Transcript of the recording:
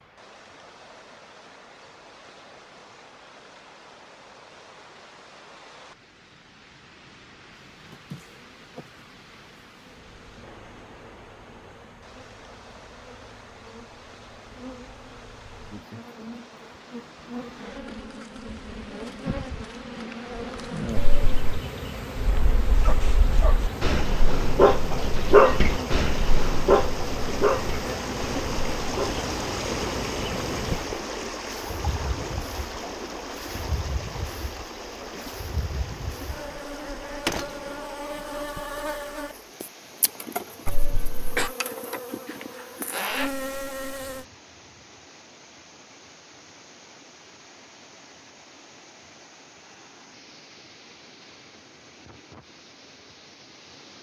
(no speech)